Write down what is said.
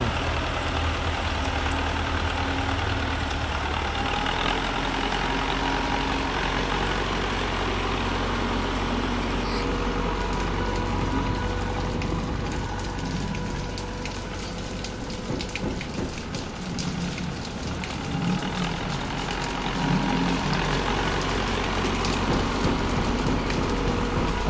(no speech)